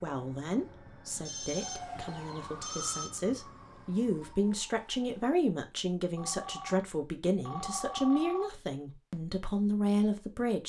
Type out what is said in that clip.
"Well then," said Dick, coming a little to his senses, "you've been stretching it very much in giving such a dreadful beginning to such a mere nothing." And upon the rail of the bridge